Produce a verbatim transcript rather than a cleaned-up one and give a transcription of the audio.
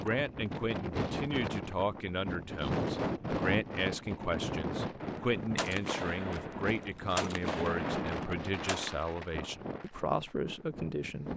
Grant and Quentin continued to talk in undertones, Grant asking questions, Quentin answering with great economy of words and prodigious salivation. Prosperous a condition